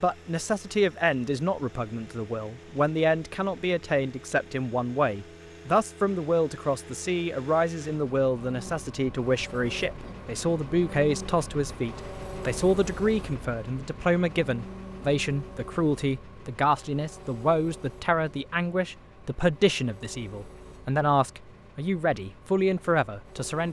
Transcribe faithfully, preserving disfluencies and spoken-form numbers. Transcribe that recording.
But necessity of end is not repugnant to the will, when the end cannot be attained except in one way. Thus from the will to cross the sea arises in the will the necessity to wish for a ship. They saw the bouquets tossed to his feet. They saw the degree conferred and the diploma given. Privation, the cruelty, the ghastliness, the woes, the terror, the anguish, the perdition of this evil. And then ask, are you ready, fully and forever, to surrender